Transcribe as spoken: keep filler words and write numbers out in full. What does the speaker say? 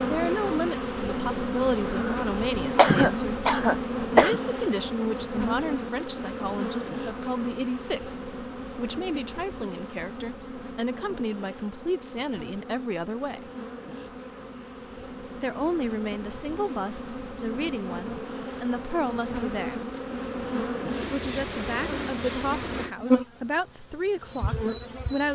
There are no limits to the possibilities of monomania, I answered. There is the condition which the modern French psychologists have called the idée fixe, which may be trifling in character, and accompanied by complete sanity in every other way. There only remained a single bust, the reading one, and the pearl must be there, which is at the back of the top of the house, about three o'clock, when I